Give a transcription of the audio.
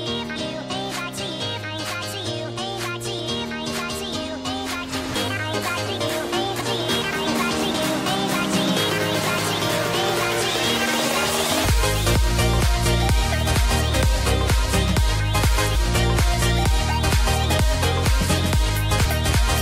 (no speech)